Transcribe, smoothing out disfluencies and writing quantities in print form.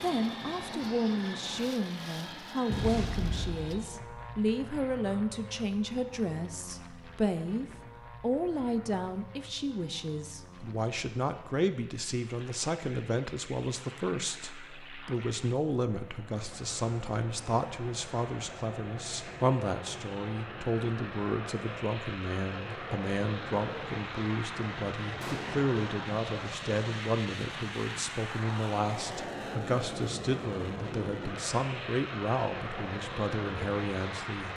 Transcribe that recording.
Then, after warmly assuring her how welcome she is, leave her alone to change her dress, bathe, or lie down if she wishes. Why should not Gray be deceived on the second event as well as the first? There was no limit, Augustus sometimes thought, to his father's cleverness. From that story, told in the words of a drunken man, a man drunk and bruised and bloody, who clearly did not understand in 1 minute the words spoken in the last, Augustus did learn that there had been some great row between his brother and Harry Annesley.